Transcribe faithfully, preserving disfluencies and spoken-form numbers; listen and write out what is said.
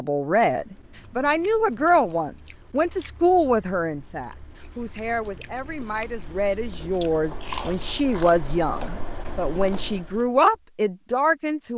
red. But I knew a girl once, went to school with her in fact, whose hair was every mite as red as yours when she was young. But when she grew up, it darkened to